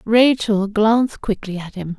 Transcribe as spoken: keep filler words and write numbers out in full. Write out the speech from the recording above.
Rachel glanced quickly at him.